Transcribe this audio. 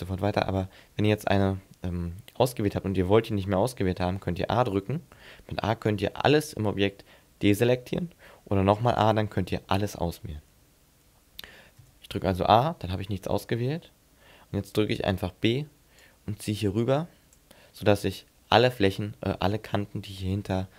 sofort weiter. Aber wenn ihr jetzt eine ausgewählt habt und ihr wollt die nicht mehr ausgewählt haben, könnt ihr A drücken. Mit A könnt ihr alles im Objekt deselektieren oder nochmal A, dann könnt ihr alles auswählen. Ich drücke also A, dann habe ich nichts ausgewählt. Und jetzt drücke ich einfach B und ziehe hier rüber, sodass ich alle Flächen, alle Kanten, die hier hinter